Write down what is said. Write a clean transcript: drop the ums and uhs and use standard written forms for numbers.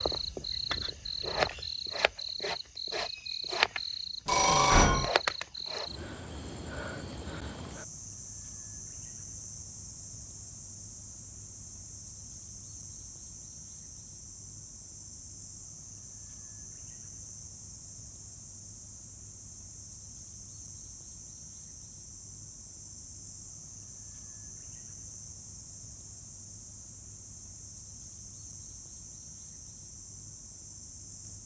(no speech)